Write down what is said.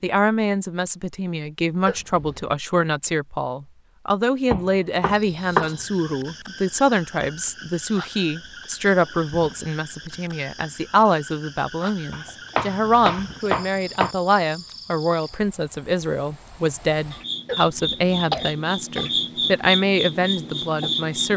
The Aramaeans of Mesopotamia gave much trouble to Ashur-natsir-pal. Although he had laid a heavy hand on Suru, the southern tribes, the Suhi, stirred up revolts in Mesopotamia as the allies of the Babylonians. Jehoram, who had married Athaliah, a royal princess of Israel, was dead. House of Ahab thy master, that I may avenge the blood of my servant